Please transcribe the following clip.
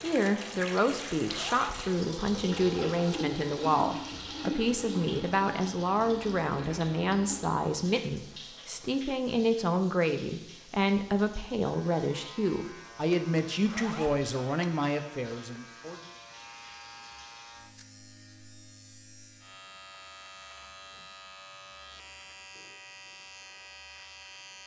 Here, the roast beef shot through the Punch and Judy arrangement in the wall, a piece of meat about as large around as a man-size mitten, steeping in its own gravy, and of a pale reddish hue. I admit you two boys are running my affairs and...